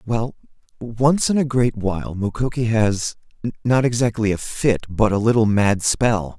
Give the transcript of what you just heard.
Well, once in a great while, Mukoki has not exactly a fit, but a little mad spell.